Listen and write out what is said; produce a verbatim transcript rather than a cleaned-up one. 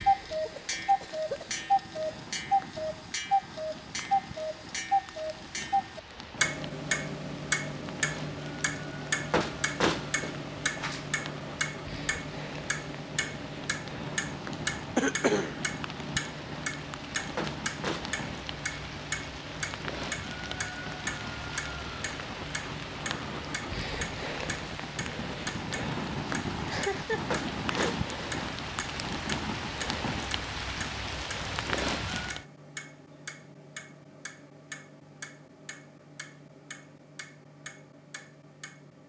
(no speech)